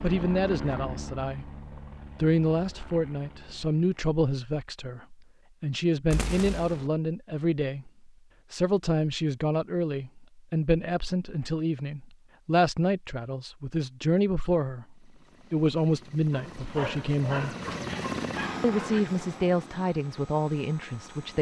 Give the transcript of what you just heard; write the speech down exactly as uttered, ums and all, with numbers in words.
But even that is not all, said I. During the last fortnight, some new trouble has vexed her, and she has been in and out of London every day. Several times she has gone out early, and been absent until evening. Last night, Traddles, with this journey before her, it was almost midnight before she came home. They received Missus Dale's tidings with all the interest which they